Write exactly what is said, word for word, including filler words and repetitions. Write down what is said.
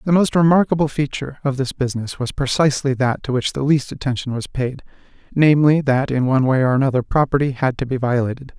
The most remarkable feature of this business was precisely that to which the least attention was paid, namely that in one way or another property had to be violated.